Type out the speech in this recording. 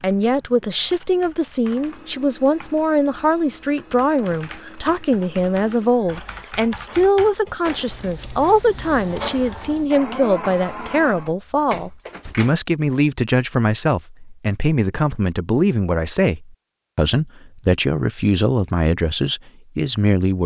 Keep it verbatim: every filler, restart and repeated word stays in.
And yet, with a shifting of the scene, she was once more in the Harley Street drawing-room, talking to him as of old, and still with a consciousness all the time that she had seen him killed by that terrible fall. You must give me leave to judge for myself, and pay me the compliment of believing what I say. Cousin, that your refusal of my addresses is merely